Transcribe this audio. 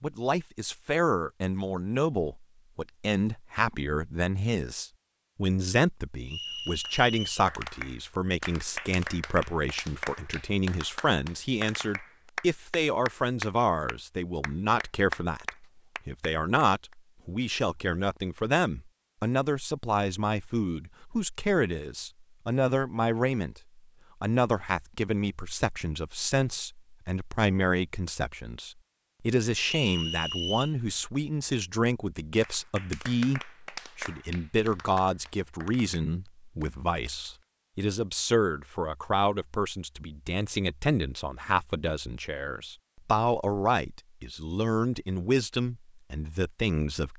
What life is fairer and more noble, what end happier than his? When Xanthippe was chiding Socrates for making scanty preparation for entertaining his friends, he answered, "If they are friends of ours, they will not care for that. If they are not, we shall care nothing for them. Another supplies my food, whose care it is, another my raiment, another hath given me perceptions of sense and primary conceptions. It is a shame that one who sweetens his drink with the gifts of the bee should embitter God's gift reason with vice. It is absurd for a crowd of persons to be dancing attendance on half a dozen chairs. Thou aright is learned in wisdom and the things of